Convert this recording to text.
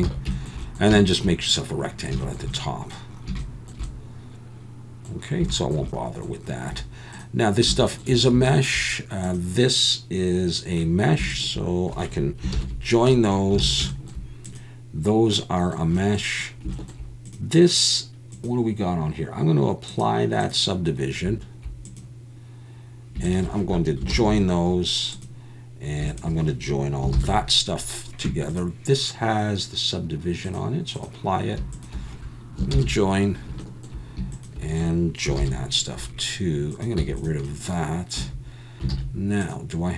And then just make yourself a rectangle at the top. Okay, so I won't bother with that. Now this stuff is a mesh. This is a mesh, so I can join those. Those are a mesh. This, what do we got on here? I'm going to apply that subdivision. And I'm going to join those. And I'm going to join all that stuff together. This has the subdivision on it, so I'll apply it. And join that stuff too. I'm going to get rid of that. Now, do I